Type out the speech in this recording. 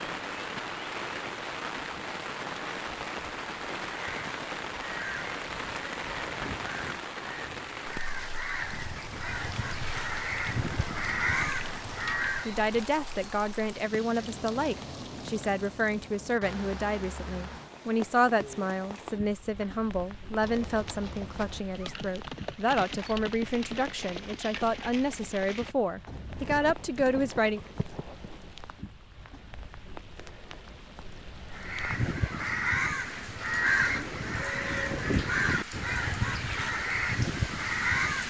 "He died a death that God grant every one of us the like," she said, referring to a servant who had died recently. When he saw that smile, submissive and humble, Levin felt something clutching at his throat. That ought to form a brief introduction, which I thought unnecessary before. He got up to go to his writing.